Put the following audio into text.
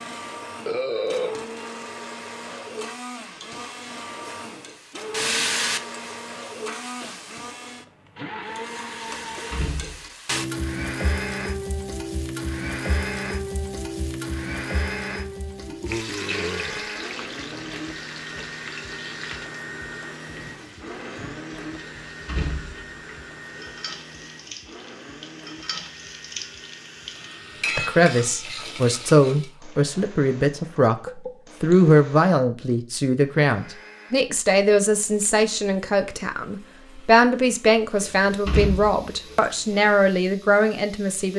crevice or stone or slippery bit of rock threw her violently to the ground. Next day there was a sensation in Coketown. Bounderby's bank was found to have been robbed. Watched narrowly the growing intimacy